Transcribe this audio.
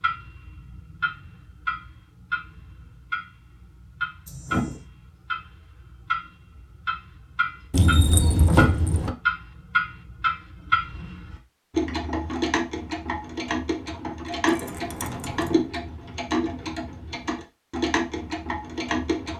(no speech)